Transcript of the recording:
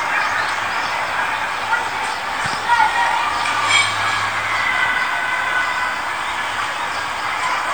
(no speech)